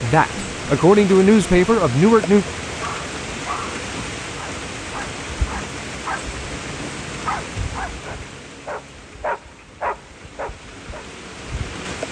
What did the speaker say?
That, according to a newspaper of Newark, New...